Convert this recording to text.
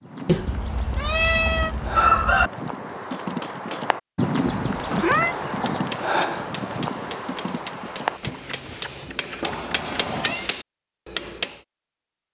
(no speech)